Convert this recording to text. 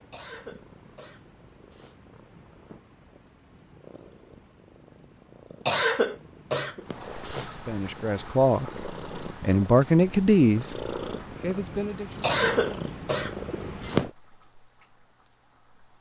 Spanish grass claw, and embarking at Cadiz, gave its benediction.